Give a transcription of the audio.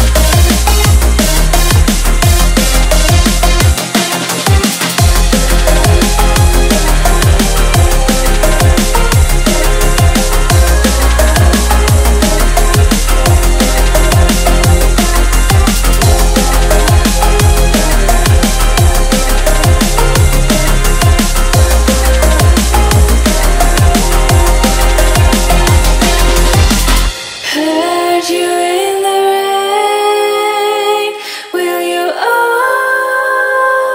(no speech)